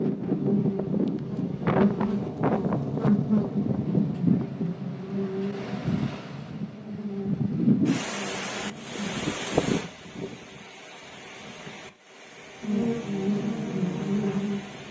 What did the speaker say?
(no speech)